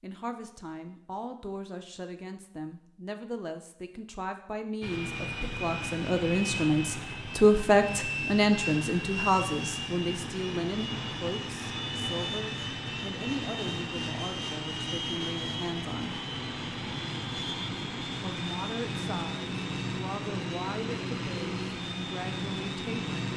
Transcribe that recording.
In harvest time, all doors are shut against them. Nevertheless, they contrive by means of picklocks and other instruments to effect an entrance into houses when they steal linen, cloaks, silver, and any other movable article which they can lay their hands on. Of moderate size, rather wide at the base, gradually tapering